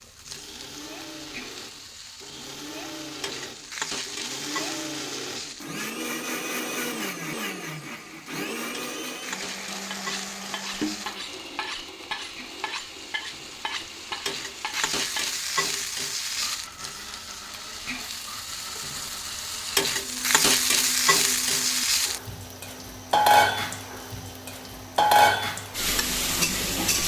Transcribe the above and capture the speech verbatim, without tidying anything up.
(no speech)